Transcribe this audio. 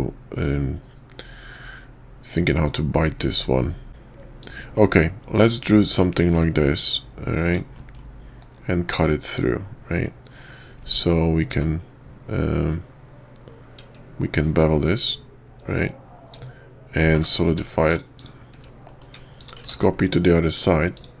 thinking how to bite this one. Okay, let's draw something like this, all right, and cut it through, right? So we can bevel this, right, and solidify it. Let's copy to the other side